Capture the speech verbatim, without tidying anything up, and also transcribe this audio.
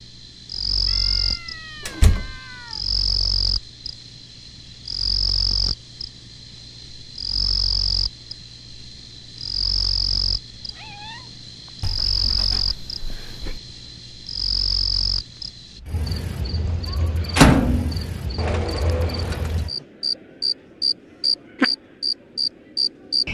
(no speech)